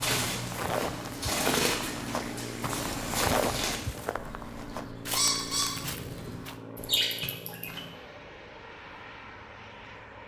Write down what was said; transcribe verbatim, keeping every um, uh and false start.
(no speech)